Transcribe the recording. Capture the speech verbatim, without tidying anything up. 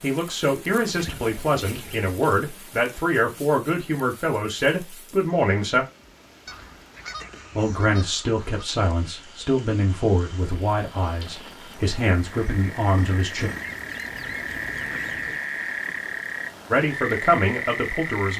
He looked so irresistibly pleasant, in a word, that three or four good-humoured fellows said, "Good morning, sir." Old Grannis still kept silence, still bending forward with wide eyes, his hands gripping the arms of his chair. Ready for the coming of the poulterer's